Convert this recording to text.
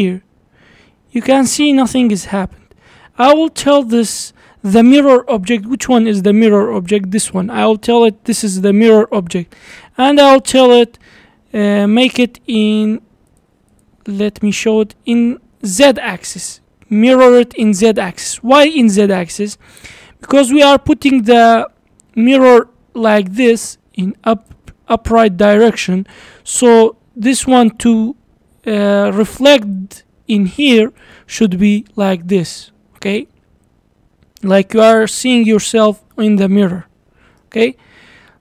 here. You can see nothing has happened. I will tell this the mirror object. Which one is the mirror object? This one. I will tell it this is the mirror object, and I will tell it make it in, let me show it in Z-axis. Mirror it in Z-axis. Why in Z-axis? Because we are putting the mirror like this in upright direction, so this one to reflect in here should be like this, okay, like you are seeing yourself in the mirror. Okay,